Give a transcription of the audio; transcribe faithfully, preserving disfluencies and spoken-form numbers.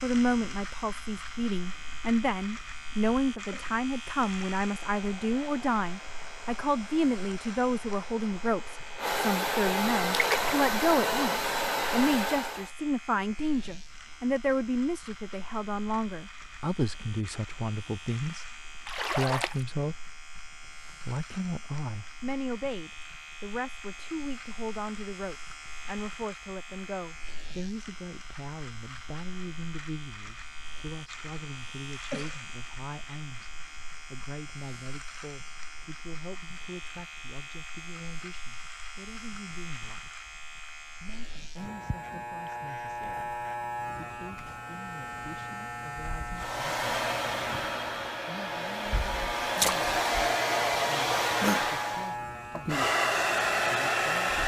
For the moment my pulse ceased beating, and then, knowing that the time had come when I must either do or die, I called vehemently to those who were holding the ropes, some thirty men, to let go at once, and made gestures signifying danger, and that there would be mischief if they held on longer. Others can do such wonderful things, he asked himself. Why cannot I? Many obeyed. The rest were too weak to hold on to the ropes, and were forced to let them go. There is a great power in the battery of individuals who are struggling for the achievement of high aims, a great magnetic force which will help you to attract the object of your ambition. Whatever you do in life, make any sacrifice necessary to keep in the ambition of rising up.